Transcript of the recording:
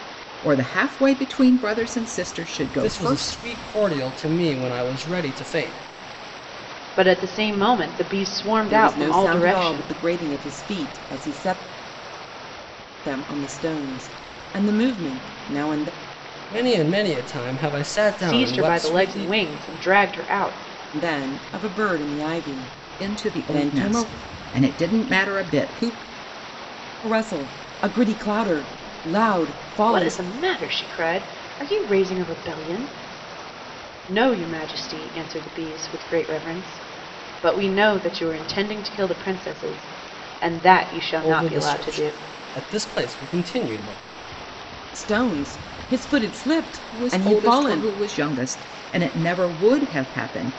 or the halfway between brothers and sisters should go first. This was a sweet cordial to me when I was ready to faint. But at the same moment, the bees swarmed out from all directions. There was no sound at all but the grating of his feet as he set them on the stones, and the movement now and then. Many and many a time have I sat down, seized her by the legs and wings, and dragged her out. Then of a bird in the ivy into the old nest, and it didn't matter a bit who. A rustle, a gritty clatter, loud, falling. What is the matter? She cried. Are you raising a rebellion? No, your majesty, answered the bees with great reverence. But we know that you are intending to kill the princesses, and that you shall not be allowed to do. At this place we continued. Stones. His foot had slipped, and he'd fallen. Who was youngest, and it never would have happened